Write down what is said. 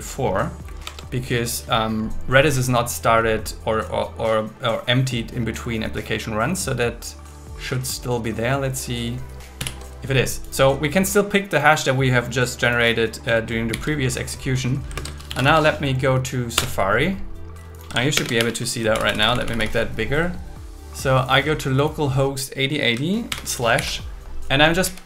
before, because Redis is not started or emptied in between application runs, so that should still be there. Let's see if it is. So we can still pick the hash that we have just generated during the previous execution. And now let me go to Safari. You should be able to see that right now. Let me make that bigger. So I go to localhost 8080/ and I'm just